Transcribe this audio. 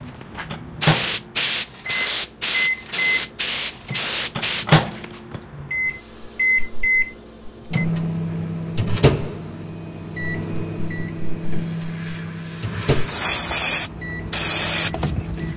(no speech)